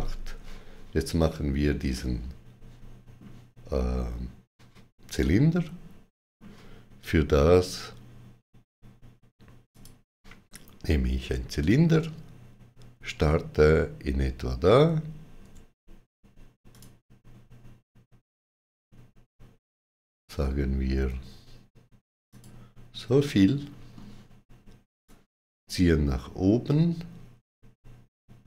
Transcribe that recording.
Jetzt machen wir diesen Zylinder. Für das nehme ich einen Zylinder, starte in etwa da. Sagen wir so viel, ziehen nach oben